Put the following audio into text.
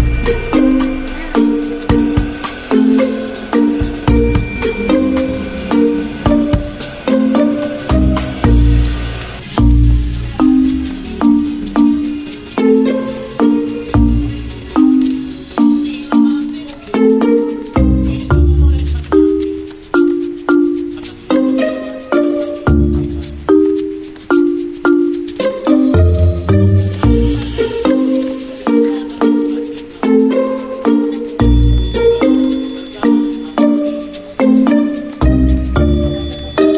(no speech)